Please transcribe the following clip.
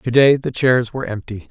Today, the chairs were empty.